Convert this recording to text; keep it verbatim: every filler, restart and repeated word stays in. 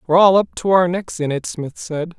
We're all up to our necks in it, Smith said.